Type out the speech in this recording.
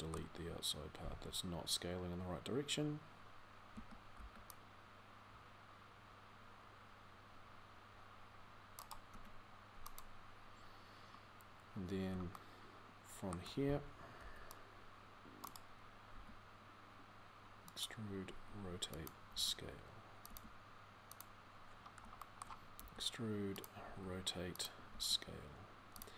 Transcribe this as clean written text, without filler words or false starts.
delete the outside part that's not scaling in the right direction. And then from here, extrude, rotate, scale. Extrude, rotate, scale.